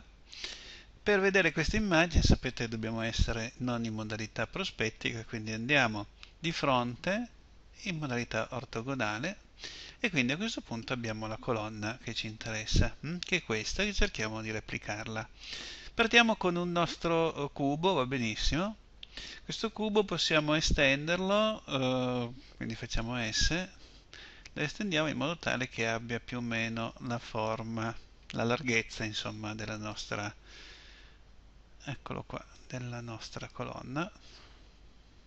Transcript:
Per vedere questa immagine, sapete, dobbiamo essere non in modalità prospettica, quindi andiamo di fronte in modalità ortogonale e quindi a questo punto abbiamo la colonna che ci interessa, che è questa, che cerchiamo di replicarla. Partiamo con un nostro cubo, va benissimo. Questo cubo possiamo estenderlo, quindi facciamo S, lo estendiamo in modo tale che abbia più o meno la forma, la larghezza insomma della nostra, eccolo qua, della nostra colonna.